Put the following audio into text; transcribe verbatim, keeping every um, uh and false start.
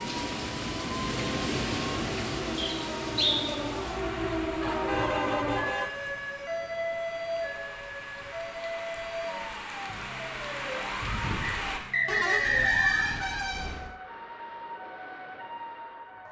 (no speech)